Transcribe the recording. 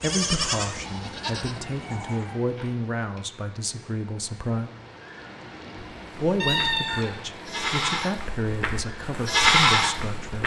Every precaution had been taken to avoid being roused by disagreeable surprise. The boy went to the bridge, which at that period was a covered timber structure